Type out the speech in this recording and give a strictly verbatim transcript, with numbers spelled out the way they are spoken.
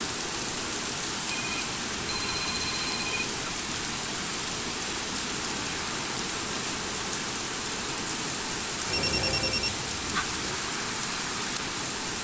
(no speech)